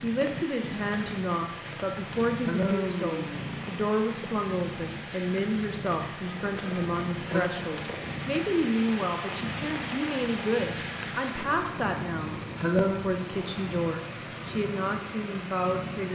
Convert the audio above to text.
He lifted his hand to knock, but before he could do so, the door was flung open, and Min herself confronted him on the threshold. "Maybe you mean well, but you can't do me any good. I'm past that now." Before the kitchen door, she had not seen the bowed figure